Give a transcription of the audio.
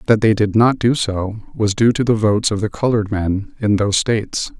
That they did not do so was due to the votes of the colored men in those states.